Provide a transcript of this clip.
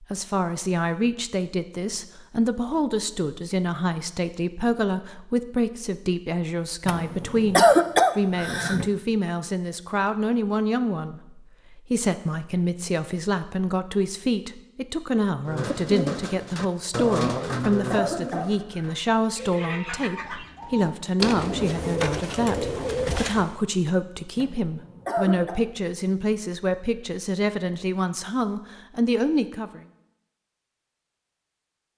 As far as the eye reached they did this, and the beholder stood as in a high stately pergola, with breaks of deep azure sky between. 3 males and 2 females in this crowd, and only 1 young one. He set Mike and Mitzi off his lap and got to his feet. It took an hour after dinner to get the whole story, from the first little yeek in the shower stall on tape. He loved her now, she had no doubt of that. But how could she hope to keep him? There were no pictures in places where pictures had evidently once hung, and the only covering